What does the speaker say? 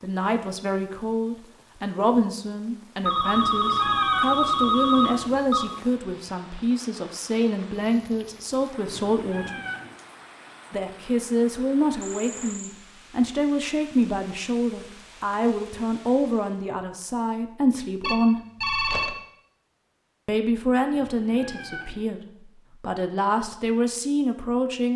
The night was very cold, and Robinson, an apprentice, covered the women as well as he could with some pieces of sail and blankets soaked with salt water. Their kisses will not awaken me, and they will shake me by the shoulder. I will turn over on the other side and sleep on. Way before any of the natives appeared, but at last they were seen approaching